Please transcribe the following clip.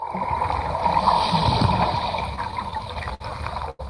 (no speech)